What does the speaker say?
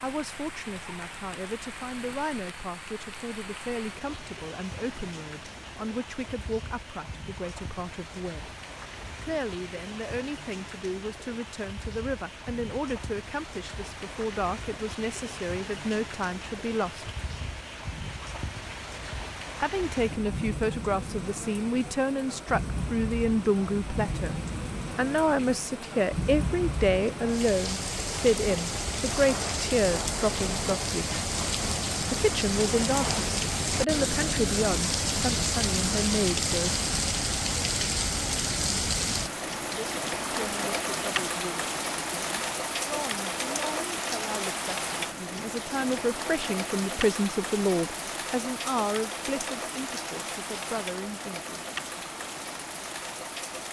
I was fortunate enough, however, to find the rhino path, which afforded a fairly comfortable and open road on which we could walk upright the greater part of the way. Clearly, then, the only thing to do was to return to the river, and in order to accomplish this before dark, it was necessary that no time should be lost. Having taken a few photographs of the scene, we turned and struck through the Ndungu Plateau. And now I must sit here every day alone, fed in, the great tears dropping softly. The kitchen was in darkness, but in the country beyond, Aunt Sunny and her maid served. As a time of refreshing from the presence of the Lord, as an hour of blessed intercourse with a brother in Jesus.